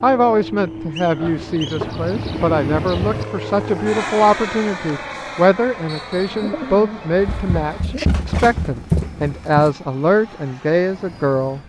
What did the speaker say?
I've always meant to have you see this place, but I never looked for such a beautiful opportunity. Weather and occasion both made to match. Expectant, and as alert and gay as a girl.